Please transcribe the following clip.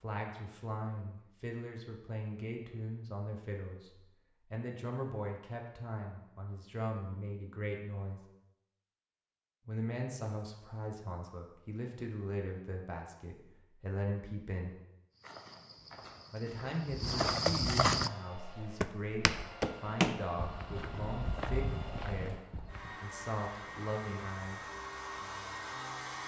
Flags were flying, fiddlers were playing gay tunes on their fiddles, and the drummer boy kept time on his drum and made a great noise. When the man saw how surprised Hans looked, he lifted the lid of the basket and let him peep in. By the time he had lived 2 years in the house, he was a great, fine dog with long, thick hair and soft, loving eyes.